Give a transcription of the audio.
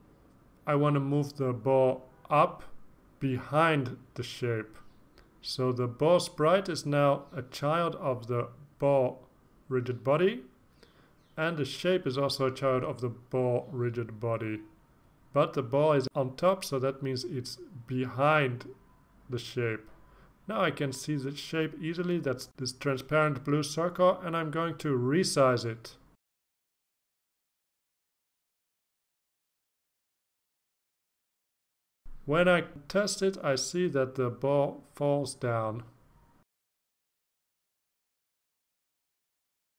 I want to move the ball up behind the shape. So the ball sprite is now a child of the ball rigid body, and the shape is also a child of the ball rigid body. But the ball is on top, so that means it's behind the shape. Now I can see the shape easily. That's this transparent blue circle, and I'm going to resize it. When I test it, I see that the ball falls down.